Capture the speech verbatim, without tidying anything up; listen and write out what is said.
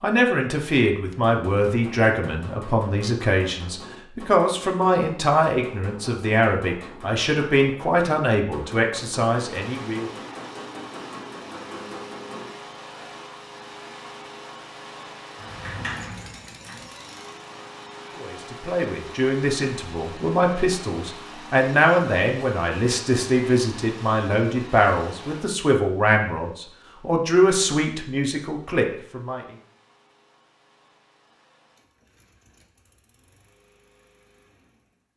I never interfered with my worthy dragoman upon these occasions, because from my entire ignorance of the Arabic I should have been quite unable to exercise any real... to play with during this interval were my pistols, and now and then when I listlessly visited my loaded barrels with the swivel ramrods, or drew a sweet musical click from my...